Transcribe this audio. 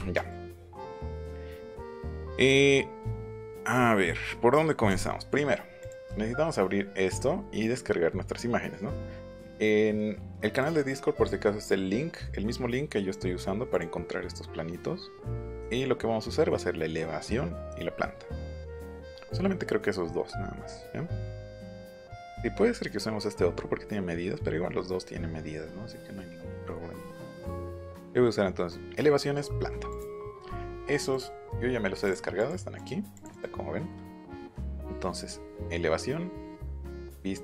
Ya. A ver, ¿por dónde comenzamos? Primero, necesitamos abrir esto y descargar nuestras imágenes, ¿no? En el canal de Discord, por si acaso, es el mismo link que yo estoy usando para encontrar estos planitos. Y lo que vamos a usar va a ser la elevación y la planta. Solamente creo que esos dos, nada más, ¿ya? Y puede ser que usemos este otro porque tiene medidas, pero igual los dos tienen medidas, ¿no? Así que no hay ningún problema. Yo voy a usar entonces elevaciones, planta. Esos yo ya me los he descargado, están aquí, como ven. Entonces, elevación,